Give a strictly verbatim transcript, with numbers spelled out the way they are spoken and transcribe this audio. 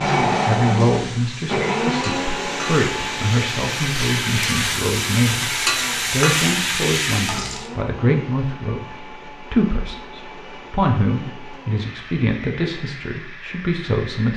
have enrolled Mistress Tracy's crew on her self-imposed mission to Rosemary. They advanced towards London by the Great North Road. Two persons, upon whom it is expedient that this history should bestow some attention.